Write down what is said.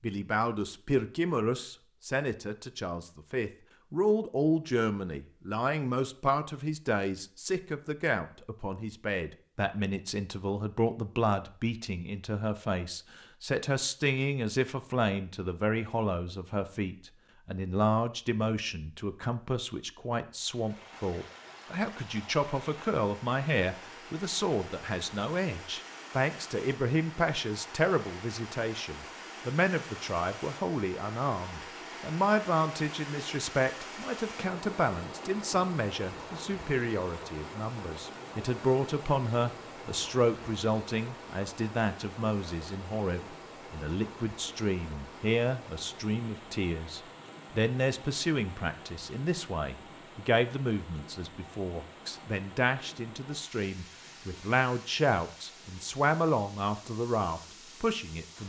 Bilibaldus Pirkimerus, senator to Charles V, ruled all Germany, lying most part of his days sick of the gout upon his bed. That minute's interval had brought the blood beating into her face, set her stinging as if aflame to the very hollows of her feet, and enlarged emotion to a compass which quite swamped thought. How could you chop off a curl of my hair with a sword that has no edge? Thanks to Ibrahim Pasha's terrible visitation, the men of the tribe were wholly unarmed, and my advantage in this respect might have counterbalanced in some measure the superiority of numbers. It had brought upon her a stroke resulting, as did that of Moses in Horeb, in a liquid stream, here a stream of tears. Then there's pursuing practice in this way. He gave the movements as before, then dashed into the stream with loud shouts and swam along after the raft, pushing it from